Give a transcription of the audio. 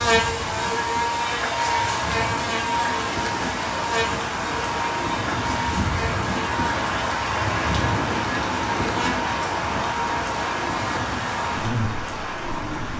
(no speech)